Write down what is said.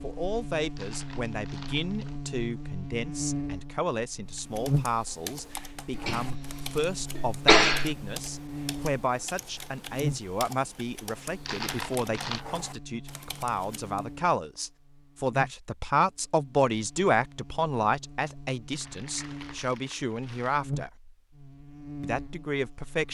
For all vapours, when they begin to condense and coalesce into small parcels, become first of that bigness, whereby such an azure must be reflected before they can constitute clouds of other colours. For that the parts of bodies do act upon light at a distance shall be shewn hereafter. That degree of perfection